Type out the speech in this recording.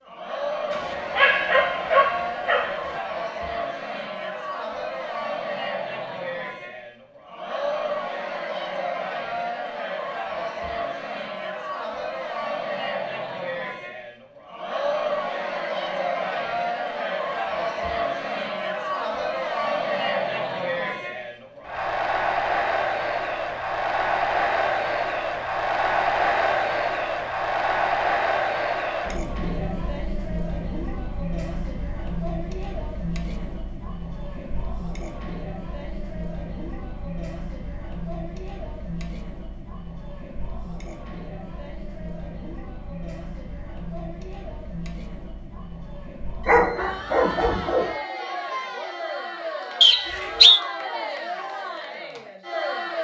(no speech)